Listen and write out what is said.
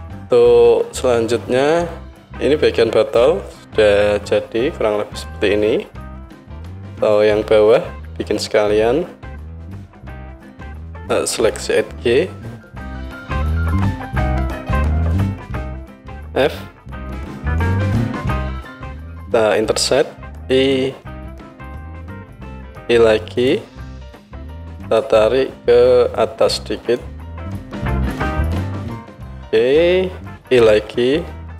Untuk selanjutnya, ini bagian botol sudah jadi kurang lebih seperti ini. Atau yang bawah bikin sekalian, seleksi G, F, kita interset, I lagi, kita tarik ke atas sedikit, I lagi,